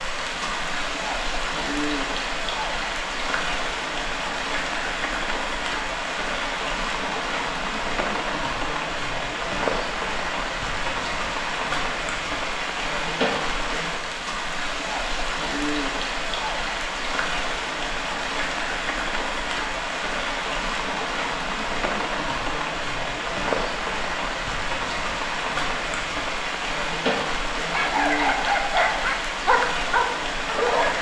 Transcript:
(no speech)